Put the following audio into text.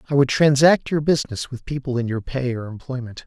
I would transact your business with people in your pay or employment.